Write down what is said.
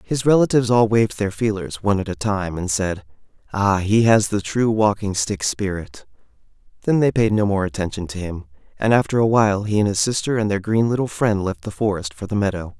His relatives all waved their feelers one at a time and said, "Ah, he has the true walking stick spirit." Then they paid no more attention to him, and after a while he and his sister and their green little friend left the forest for the meadow.